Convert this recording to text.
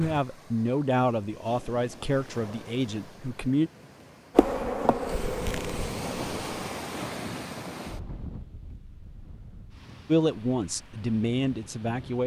You have no doubt of the authorized character of the agent who communicates. Will at once demand its evacuation.